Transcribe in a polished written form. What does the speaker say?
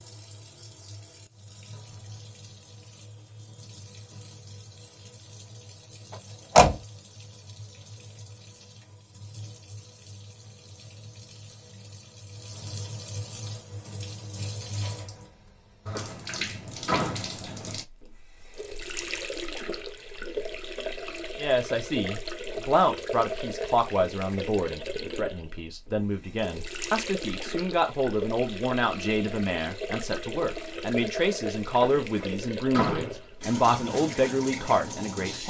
Yes, I see. Blount brought a piece clockwise around the board, a threatening piece, then moved again. Master Thief soon got hold of an old worn-out jade of a mare, and set to work, and made traces and collar of withies and broom twigs, and bought an old beggarly cart and a great